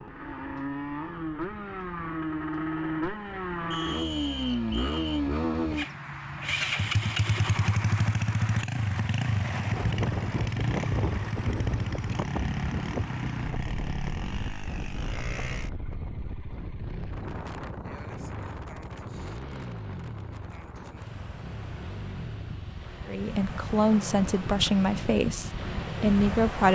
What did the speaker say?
And cologne-scented brushing my face, and Negro Pride